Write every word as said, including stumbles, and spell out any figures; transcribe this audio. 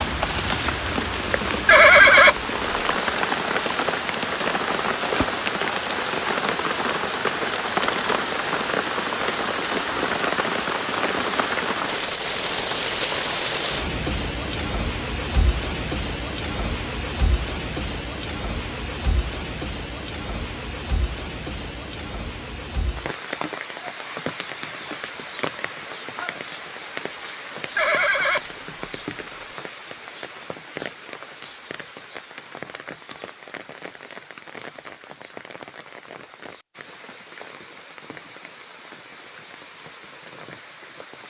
(no speech)